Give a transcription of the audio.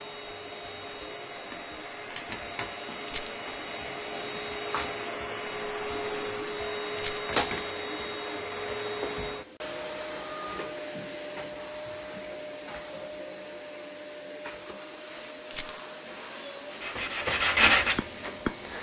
(no speech)